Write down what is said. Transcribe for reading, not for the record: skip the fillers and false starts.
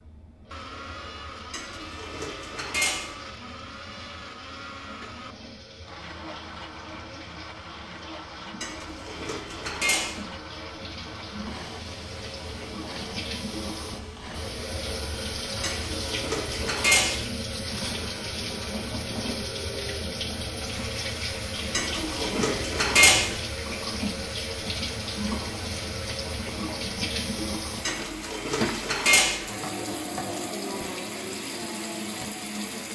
(no speech)